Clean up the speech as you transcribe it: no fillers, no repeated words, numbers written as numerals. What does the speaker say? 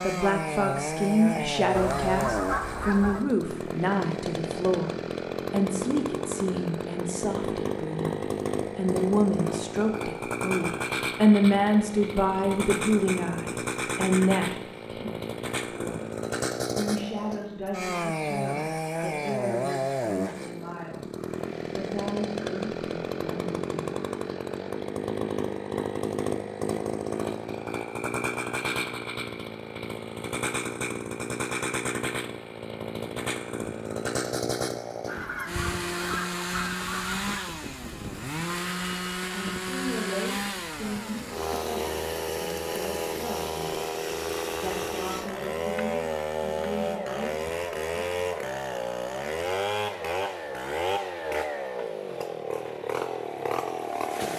The black fox skimmed a shadowed cast from the roof nigh to the floor, and sleek it seemed, and soft it grew, and the woman stroked it cool, and the man stood by with a brooding eye, and napped. When shadows dug the air was mild, the valley